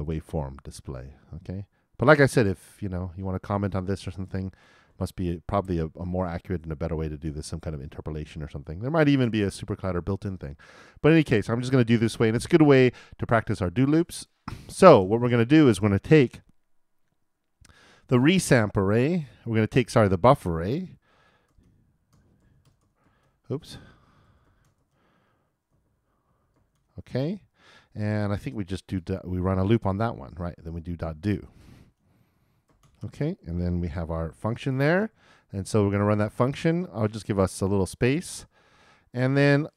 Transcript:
waveform display. Okay, but like I said, if you want to comment on this or something, must be probably a more accurate and a better way to do this, some kind of interpolation or something. There might even be a supercladder built-in thing. But in any case, I'm just going to do this way, and it's a good way to practice our do loops. So what we're going to do is we're going to take the resamp array. We're going to take, the buff array. Oops. Okay. And I think we just we run a loop on that one, right? Then we do .do. Okay, and then we have our function there. And so we're going to run that function. I'll just give us a little space. And then